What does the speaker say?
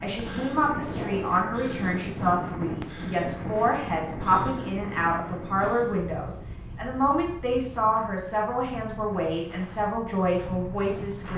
As she came off the street on her return, she saw 4 heads popping in and out of the parlor windows, and the moment they saw her, several hands were waved and several joyful voices screamed.